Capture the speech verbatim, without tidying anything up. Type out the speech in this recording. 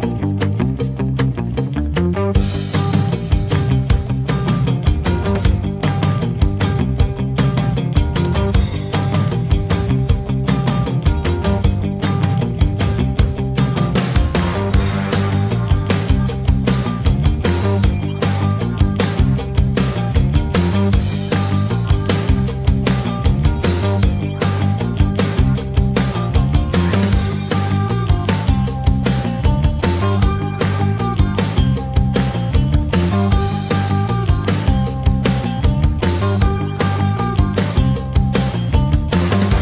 (no speech)